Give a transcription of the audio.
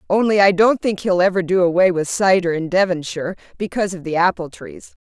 Only I don't think he'll ever do away with cider in Devonshire because of the apple trees.